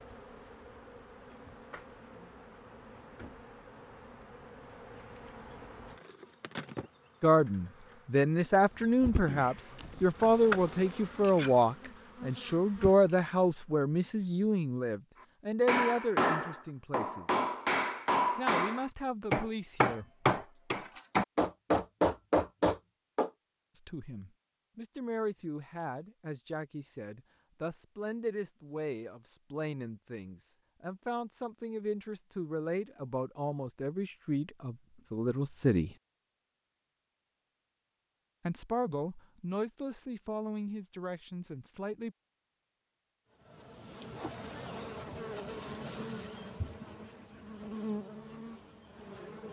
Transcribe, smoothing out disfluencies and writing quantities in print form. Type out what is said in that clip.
Garden. Then this afternoon, perhaps, your father will take you for a walk, and show Dora the house where Mrs. Ewing lived, and any other interesting places. Now, we must have the police here. To him. Mr. Merrithew had, as Jackie said, the splendidest way of splainin' things, and found something of interest to relate about almost every street of the little city. And Spargo, noiselessly following his directions and slightly